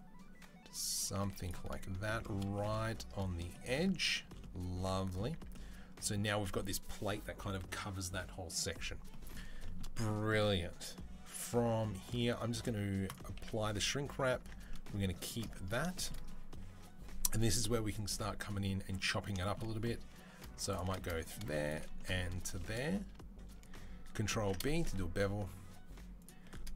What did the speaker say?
Something like that right on the edge. Lovely. So now we've got this plate that kind of covers that whole section. Brilliant. From here, I'm just going to apply the shrink wrap. We're going to keep that. And this is where we can start coming in and chopping it up a little bit. So I might go there and to there. Control B to do a bevel.